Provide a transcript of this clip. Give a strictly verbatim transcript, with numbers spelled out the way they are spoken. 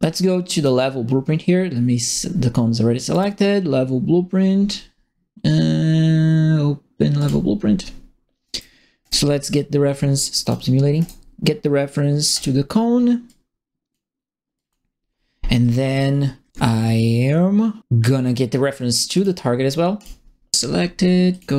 Let's go to the level blueprint here. Let me, the cone is already selected, level blueprint, uh, open level blueprint. So let's get the reference, stop simulating, get the reference to the cone. And then I am gonna get the reference to the target as well. Select it, go